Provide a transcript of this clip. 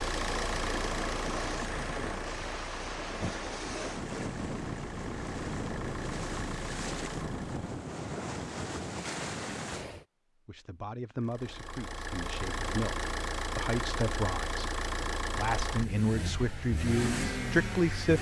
which the body of the mother secretes in the shape of milk. The heights that rise, lasting inward swift review, strictly sift